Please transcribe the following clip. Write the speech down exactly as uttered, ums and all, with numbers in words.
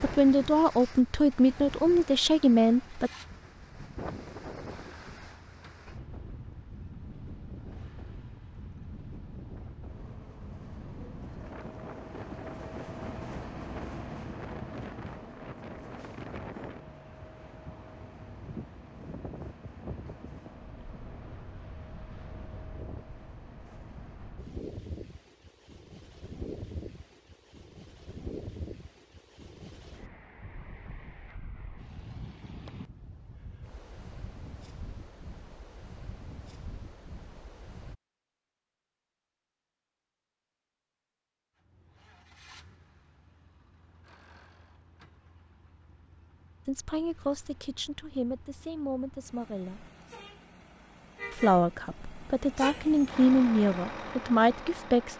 But when the door opened to admit not only the Shaggy Man, but sprang across the kitchen to him at the same moment as Marilla. Flower cup, but a darkening gleaming mirror that might give back